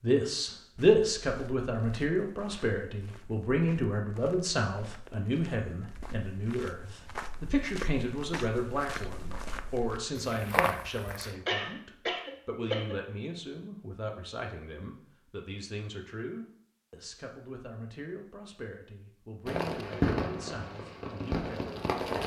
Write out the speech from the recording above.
This, coupled with our material prosperity, will bring into our beloved South a new heaven and a new earth. The picture painted was a rather black one, or since I am black, shall I say white? But will you let me assume, without reciting them, that these things are true? This, coupled with our material prosperity, will bring into our beloved South a new heaven.